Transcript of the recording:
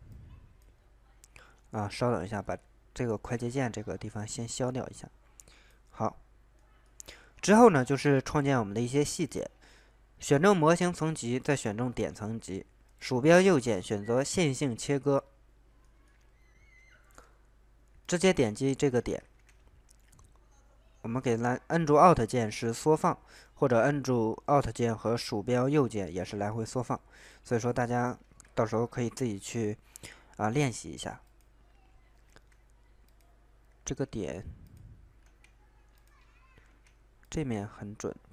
稍等一下，把这个快捷键这个地方先消掉一下。好，之后呢就是创建我们的一些细节。选中模型层级，再选中点层级，鼠标右键选择线性切割，直接点击这个点。我们给它摁住 Alt 键是缩放，或者摁住 Alt 键和鼠标右键也是来回缩放。所以说大家到时候可以自己去练习一下。这个点这面很准，